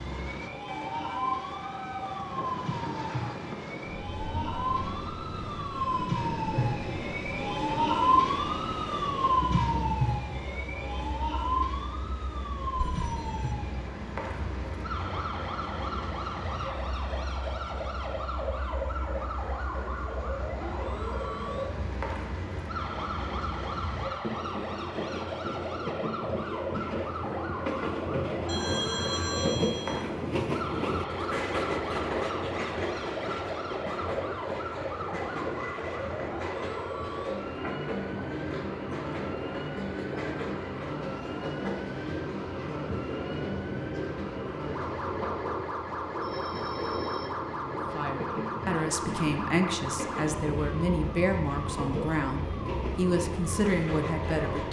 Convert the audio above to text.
Became anxious as there were many bear marks on the ground. He was considering what had better